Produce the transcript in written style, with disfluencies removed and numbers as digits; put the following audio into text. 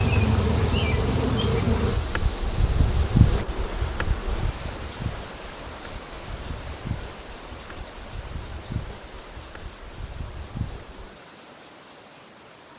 (no speech)